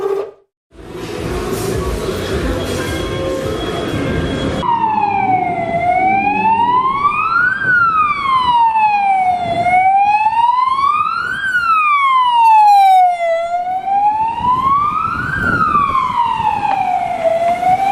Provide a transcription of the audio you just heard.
(no speech)